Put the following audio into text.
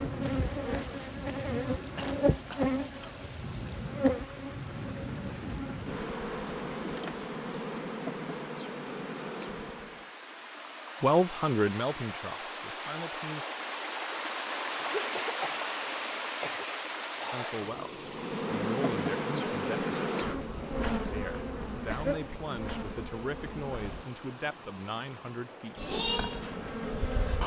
$1,200 melting troughs with simultaneous full wells, rolling their incandescent air. Down they plunged with a terrific noise into a depth of 900 feet.